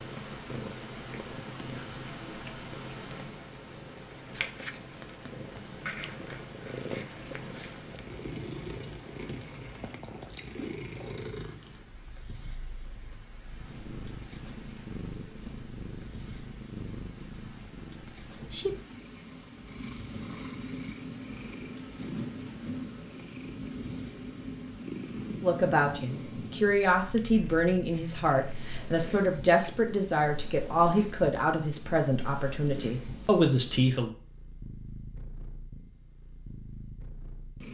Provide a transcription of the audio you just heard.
Sheep. Look about him, curiosity burning in his heart, and a sort of desperate desire to get all he could out of his present opportunity. With his teeth